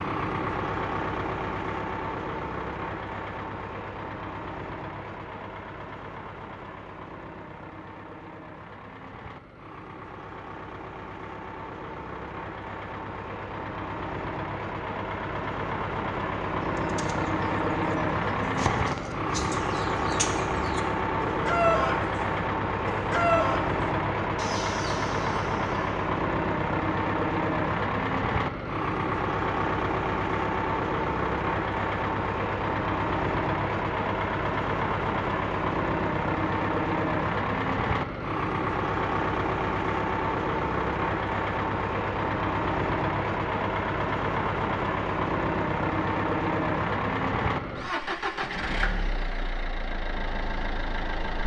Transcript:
(no speech)